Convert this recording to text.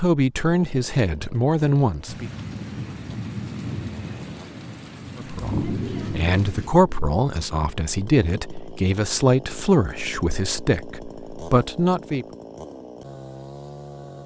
Toby turned his head more than once, and the corporal, as oft as he did it, gave a slight flourish with his stick, but not